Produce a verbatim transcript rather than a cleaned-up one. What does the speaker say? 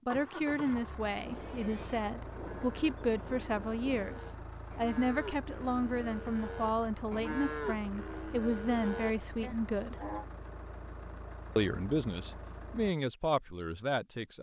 Butter cured in this way, it is said, will keep good for several years. I have never kept it longer than from the fall until late in the spring. It was then very sweet and good. Earlier in business, being as popular as that takes